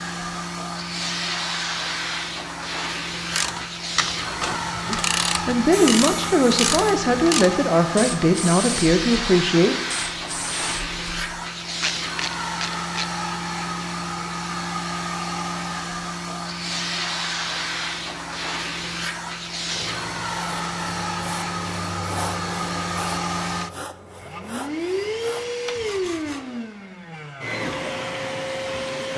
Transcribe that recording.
And then, much to her surprise, had to admit that Arkwright did not appear to appreciate